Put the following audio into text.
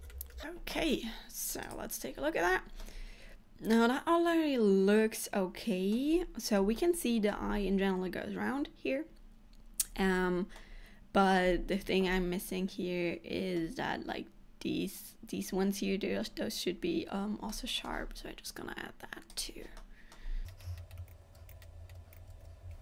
Okay, so let's take a look at that. Now that already looks okay. So we can see the eye in general goes around here. But the thing I'm missing here is that like these ones here, those should be also sharp. So I'm just gonna add that too.